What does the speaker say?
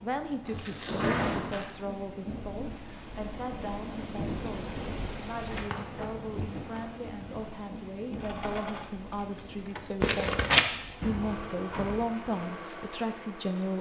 When he took his place in the first row of his stalls and sat down, he said so, nudging with his elbow in a friendly and offhand way that Dolokhov, whom others treated so reportedly in Moscow for a long time, attracted general